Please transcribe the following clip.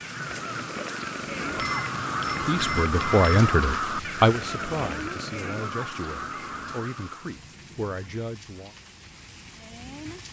Eastward, before I entered it, I was surprised to see a large estuary, or even creek, where I judged water.